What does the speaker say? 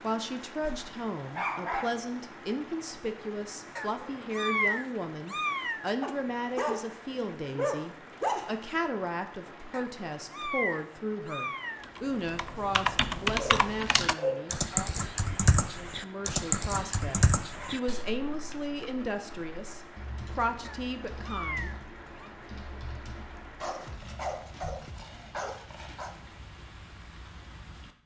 While she trudged home, a pleasant, inconspicuous, fluffy-haired young woman, undramatic as a field daisy, a cataract of protest poured through her. Una crossed Blessed Matrimony, commercial prospect. He was aimlessly industrious, crotchety but kind.